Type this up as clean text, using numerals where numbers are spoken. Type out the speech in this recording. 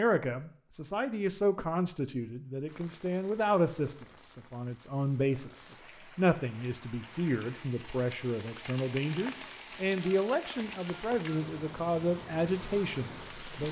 America, society is so constituted that it can stand without assistance upon its own basis. Nothing is to be feared from the pressure of external dangers, and the election of the president is a cause of agitation, but